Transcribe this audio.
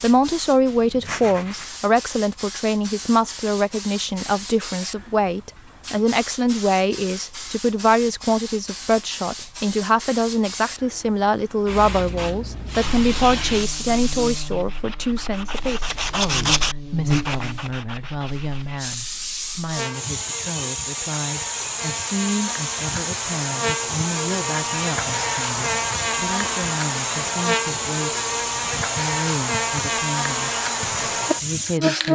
The Montessori-weighted forms are excellent for training his muscular recognition of difference of weight, and an excellent way is to put various quantities of birdshot into half a dozen exactly similar little rubber balls that can be purchased at any toy store for 2 cents apiece. "Oh," Mrs. Welland murmured, while the young man, smiling at his betrothed, replied, "As soon as ever it can. Only you'll back me up, Miss Kennedy." But after a moment he seemed to wait in a room and became him. "You say this